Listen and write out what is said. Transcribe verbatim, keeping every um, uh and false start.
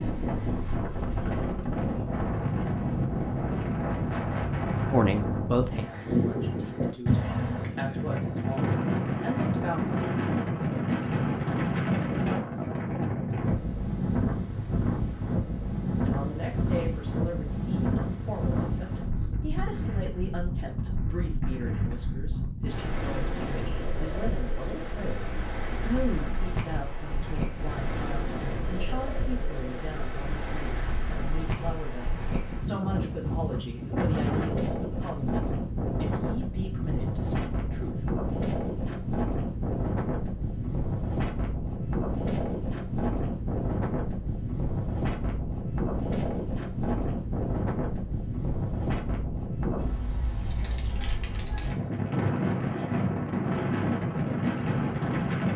Warning, both hands plunged deep into his pockets, as was his wont, and looked about him. And on the next day, Priscilla received formal acceptance. He had a slightly unkempt, brief beard and whiskers, his cheekbones peaked, his linen a little frayed. The moon peeped out from between black clouds and shone peacefully down on the trees and neat flower beds. So much pathology for the ideals of communism, if he be permitted to speak the truth.